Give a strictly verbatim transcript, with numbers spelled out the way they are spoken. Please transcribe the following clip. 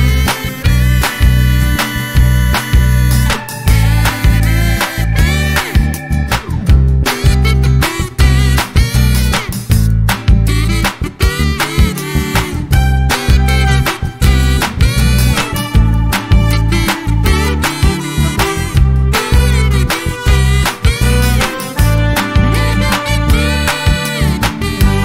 (no speech)